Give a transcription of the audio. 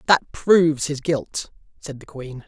"That proves his guilt," said the Queen.